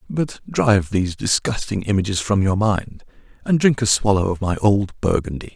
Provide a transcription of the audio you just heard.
But drive these disgusting images from your mind, and drink a swallow of my old Burgundy.